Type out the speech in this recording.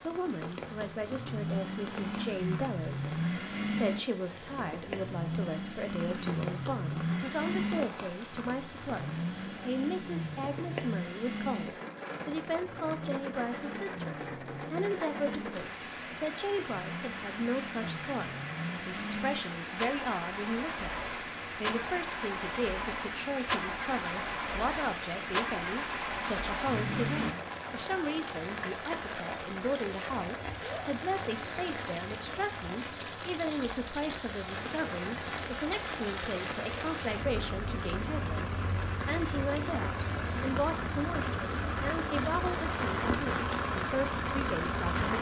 The woman who had registered as Mrs. Jane Bellows said she was tired and would like to rest for a day or two on the farm. But on the third day, to my surprise, a Mrs. Agnes Murray was called. The defense called Jennie Brice's sister, and endeavored to prove that Jennie Brice had had no such scar. The expression was very odd when you looked at it, and the first thing he did was to try to discover what object, if any, such a hole could have. For some reason, the architect, in building the house, had left a space there that struck me, even in the surprise of the discovery, as an excellent place for a conflagration to gain headway. And he went out and bought some oysters and a bottle or two of wine the first 3 days after the